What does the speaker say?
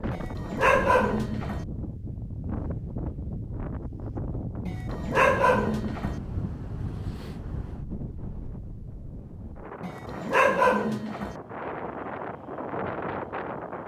(no speech)